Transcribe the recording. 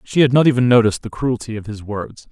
She had not even noticed the cruelty of his words.